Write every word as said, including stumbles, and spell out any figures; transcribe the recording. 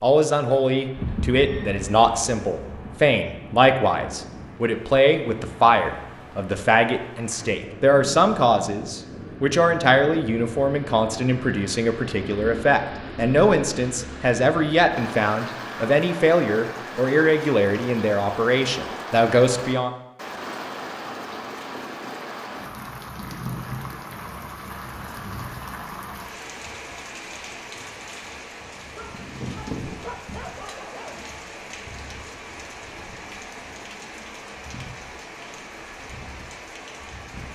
All is unholy to it that is not simple. Fain, likewise, would it play with the fire of the faggot and stake. There are some causes which are entirely uniform and constant in producing a particular effect, and no instance has ever yet been found of any failure or irregularity in their operation. Thou goest beyond.